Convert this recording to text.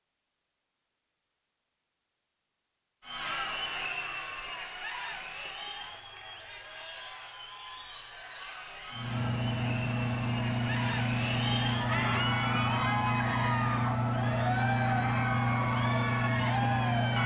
(no speech)